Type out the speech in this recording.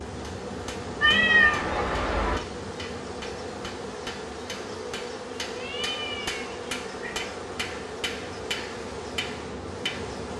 (no speech)